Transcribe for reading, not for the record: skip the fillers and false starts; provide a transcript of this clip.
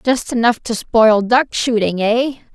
Just enough to spoil duck shooting, eh?